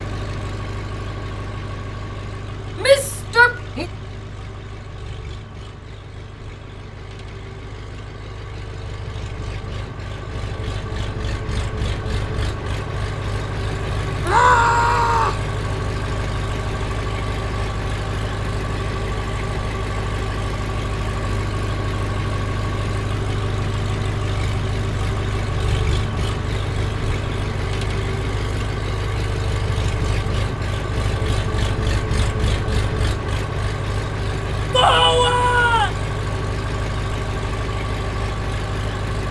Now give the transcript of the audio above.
Mr. P.